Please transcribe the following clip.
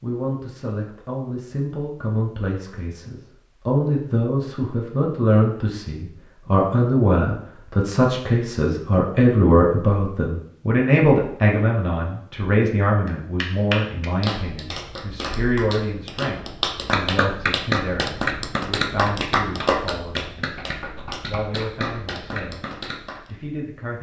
we want to select only simple commonplace cases, only those who have not learned to see, are unaware that such cases are everywhere about them. What enabled Agamemnon to raise the armament was more, in my opinion, his superiority in strength than the arts of Tyndareus, who was found here to follow his lead. About Leothon he will say, if he did the Carthaginians